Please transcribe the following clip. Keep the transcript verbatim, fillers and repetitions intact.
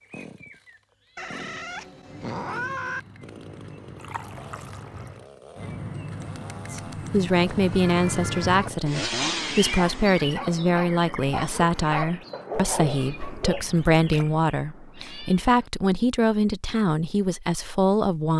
Whose rank may be an ancestor's accident, whose prosperity is very likely a satire. Sahib took some brandy and water. In fact, when he drove into town, he was as full of wine